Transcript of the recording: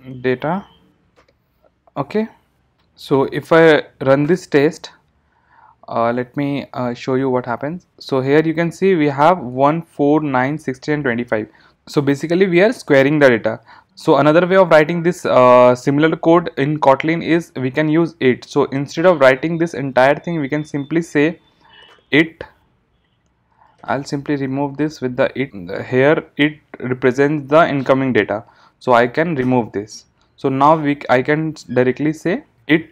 data. Okay, so if I run this test, let me show you what happens. So here you can see we have 1, 4, 9, 16 and 25. So basically we are squaring the data. So another way of writing this similar code in Kotlin is we can use it. So instead of writing this entire thing, we can simply say it. I'll simply remove this with the it. Here it represents the incoming data, so I can remove this. So now I can directly say it